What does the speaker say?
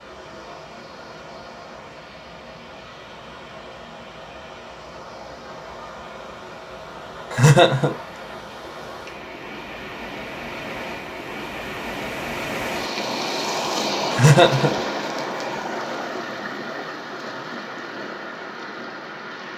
(no speech)